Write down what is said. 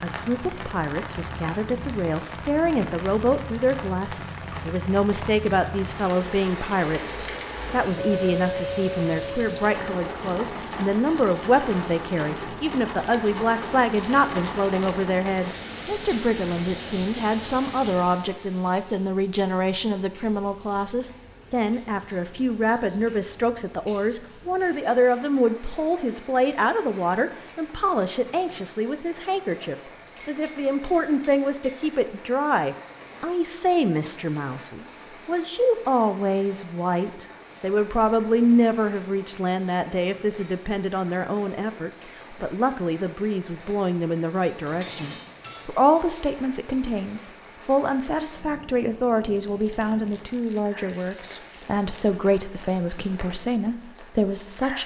A group of pirates was gathered at the rail, staring at the rowboat through their glasses. There was no mistake about these fellows being pirates. That was easy enough to see from their queer bright-colored clothes and the number of weapons they carried, even if the ugly black flag had not been floating over their heads. Mr. Briggerland, it seemed, had some other object in life than the regeneration of the criminal classes. Then, after a few rapid, nervous strokes at the oars, one or the other of them would pull his blade out of the water and polish it anxiously with his handkerchief, as if the important thing was to keep it dry. "I say, Mr. Mouses, was you always white?" They would probably never have reached land that day if this had depended on their own efforts, but luckily the breeze was blowing them in the right direction. For all the statements it contains, full unsatisfactory authorities will be found in the two larger works, and so great the fame of King Porsenna, there was such